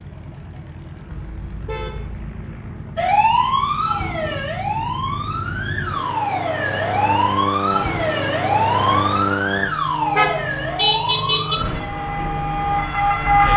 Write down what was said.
(no speech)